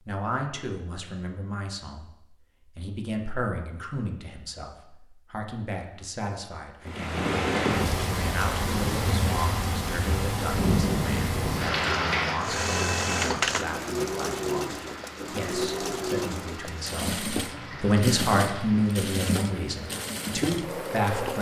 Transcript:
Now I too must remember my song. And he began purring and crooning to himself, harking back dissatisfied again. He ran out to the middle of the swamp, skirted the darkness and ran, lost the little exactly the black water. Yes, said he to himself, though in his heart he knew that he had no reason. 2 baffled